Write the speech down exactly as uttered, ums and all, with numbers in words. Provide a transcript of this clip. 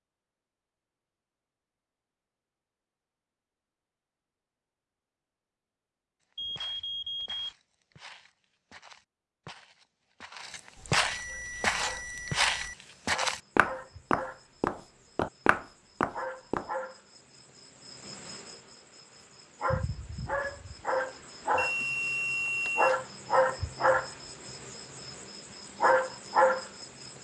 (no speech)